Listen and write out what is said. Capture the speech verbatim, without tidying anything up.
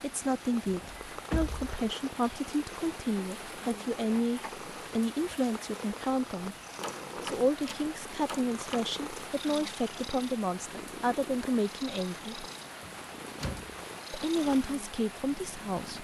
It's not indeed. Your compassion prompted him to continue. Have you any any influence you can count on? So all the king's cutting and slashing had no effect upon the monster, other than to make him angry. Anyone to escape from this house